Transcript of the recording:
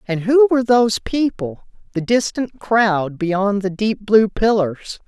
And who were those people, the distant crowd beyond the deep blue pillars?